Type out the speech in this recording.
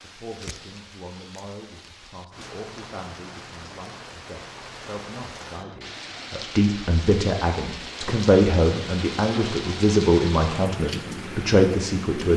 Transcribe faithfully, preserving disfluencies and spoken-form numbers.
Before the king who on the morrow was to pass the awful boundary between life and death, felt not, as I did, that deep and bitter agony, conveyed home, and the anguish that was visible in my countenance betrayed the secret to